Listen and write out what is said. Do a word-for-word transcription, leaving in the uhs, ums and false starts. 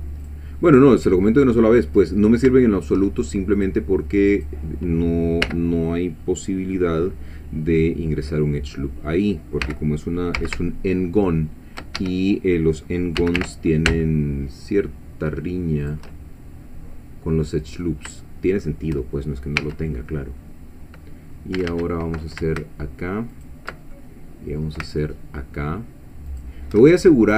Bueno, no, se lo comento de una sola vez, pues no me sirven en lo absoluto simplemente porque no, no hay posibilidad de ingresar un edge loop ahí, porque como es, una, es un n-gon y eh, los n-gons tienen cierta riña con los edge loops. Tiene sentido, pues no es que no lo tenga, claro. Y ahora vamos a hacer acá y vamos a hacer acá. Me voy a asegurar